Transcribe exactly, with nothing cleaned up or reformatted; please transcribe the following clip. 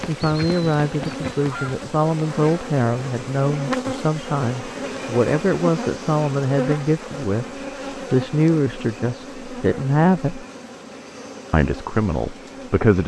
He finally arrived at the conclusion that Solomon's old harem had known for some time whatever it was that Solomon had been gifted with. This new rooster just didn't have it. Find is criminal because it